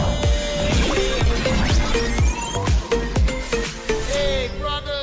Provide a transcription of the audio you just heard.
(no speech)